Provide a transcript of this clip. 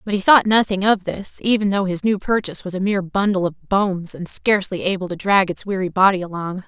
But he thought nothing of this, even though his new purchase was a mere bundle of bones and scarcely able to drag its weary body along.